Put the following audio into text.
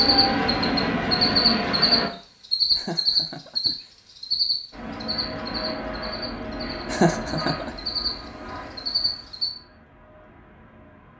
(no speech)